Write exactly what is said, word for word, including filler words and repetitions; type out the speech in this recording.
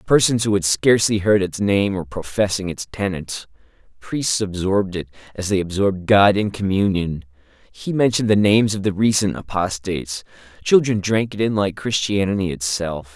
Persons who had scarcely heard its name were professing its tenets. Priests absorbed it as they absorbed God in communion. He mentioned the names of the recent apostates. Children drank it in like Christianity itself.